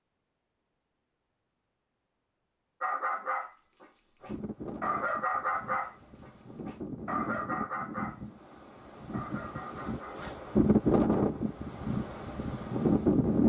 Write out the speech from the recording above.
(no speech)